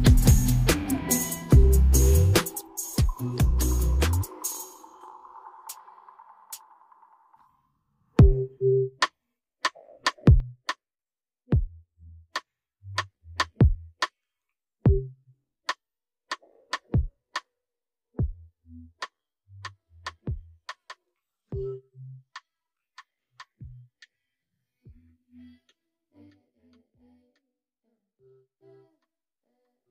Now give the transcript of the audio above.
(no speech)